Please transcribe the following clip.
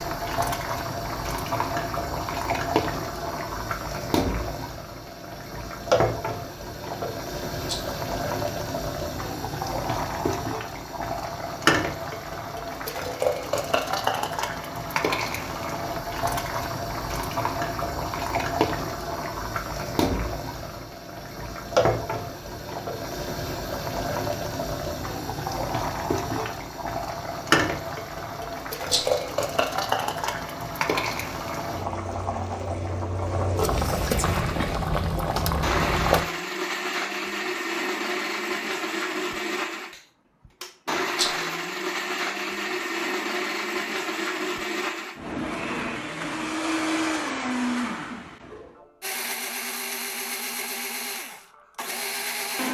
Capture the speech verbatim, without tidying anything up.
(no speech)